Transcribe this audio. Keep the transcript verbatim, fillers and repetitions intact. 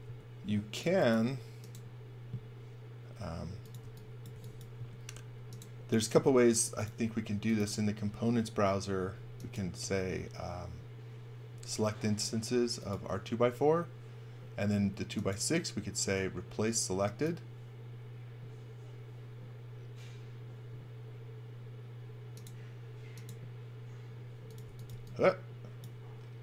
you can, um, there's a couple ways I think we can do this in the components browser. We can say um, select instances of our two by four, and then the two by six we could say replace selected. Uh,